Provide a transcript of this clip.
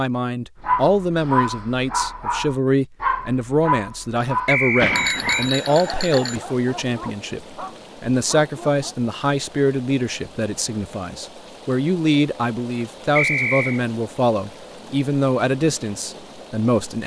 my mind all the memories of knights, of chivalry, and of romance that I have ever read, and they all paled before your championship, and the sacrifice and the high-spirited leadership that it signifies. Where you lead, I believe thousands of other men will follow, even though at a distance, and most in